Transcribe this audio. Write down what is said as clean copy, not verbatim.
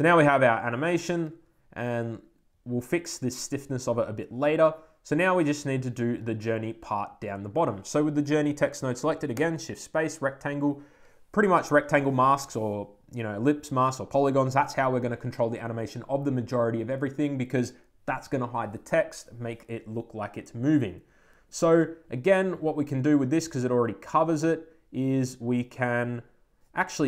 Now we have our animation, and we'll fix the stiffness of it a bit later. So now we just need to do the journey part down the bottom. So with the journey text node selected, again, shift space, rectangle, pretty much rectangle masks or ellipse masks or polygons. That's how we're going to control the animation of the majority of everything, because that's going to hide the text, make it look like it's moving. So again, what we can do with this, because it already covers it, is we can actually